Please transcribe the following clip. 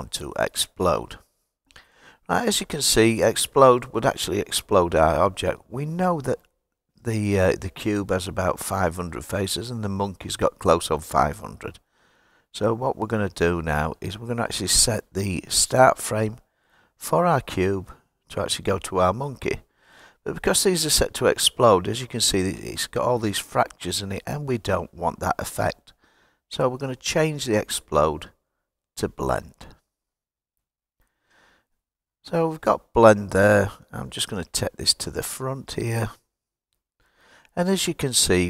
onto explode. Now, as you can see, explode would actually explode our object. We know that the cube has about 500 faces and the monkey's got close on 500. So what we're going to do now is we're going to actually set the start frame for our cube to actually go to our monkey. But because these are set to explode, as you can see, it's got all these fractures in it and we don't want that effect. So we're going to change the explode to blend. So we've got blend there. I'm just going to take this to the front here. And as you can see,